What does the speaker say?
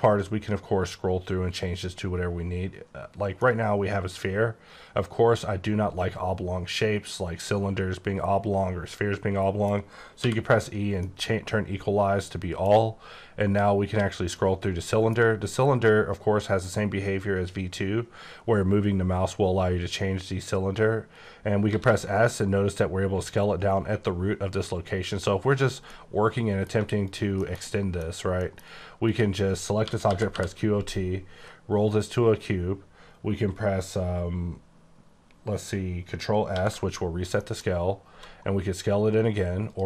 part is we can, of course, scroll through and change this to whatever we need. Like right now we have a sphere. Of course, I do not like oblong shapes, like cylinders being oblong or spheres being oblong. So you can press E and turn equalize to be all. And now we can actually scroll through the cylinder. The cylinder, of course, has the same behavior as V2, where moving the mouse will allow you to change the cylinder. And we can press S and notice that we're able to scale it down at the root of this location. So if we're just working and attempting to extend this, right, we can just select this object, press QOT, roll this to a cube. We can press, let's see, Control S, which will reset the scale, and we can scale it in again, or